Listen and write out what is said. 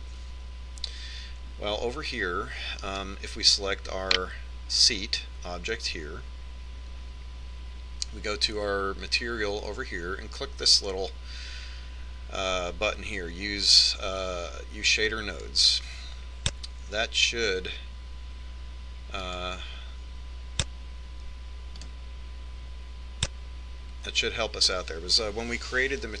Well, over here, if we select our seat object here, we go to our material over here and click this little button here, use shader nodes. That should help us out there. Because when we created the